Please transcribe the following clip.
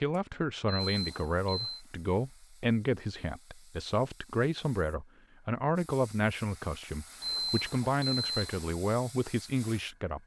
He left her suddenly in the corredor to go and get his hat, a soft gray sombrero, an article of national costume, which combined unexpectedly well with his English get-up.